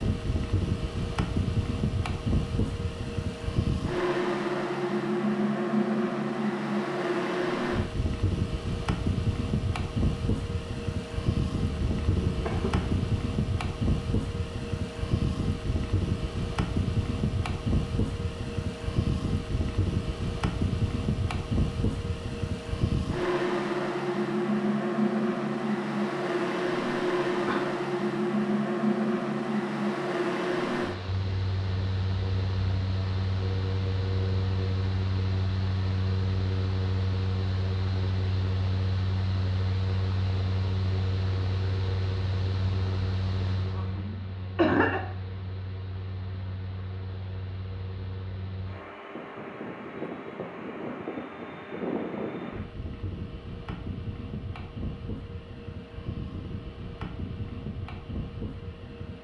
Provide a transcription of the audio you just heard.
(no speech)